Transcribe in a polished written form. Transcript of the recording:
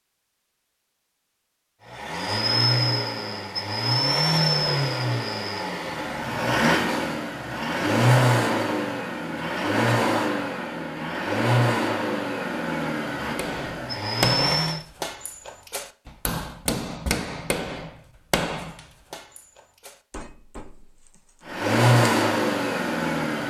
(no speech)